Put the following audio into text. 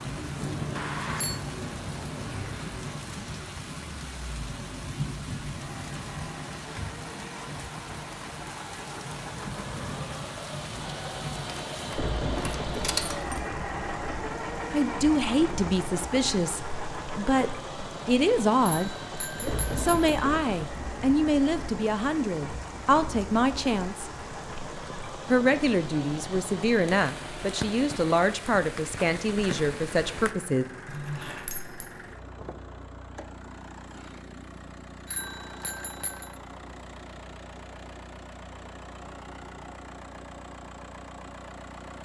I do hate to be suspicious, but it is odd. So may I, and you may live to be 100. I'll take my chance. Her regular duties were severe enough, but she used a large part of her scanty leisure for such purposes.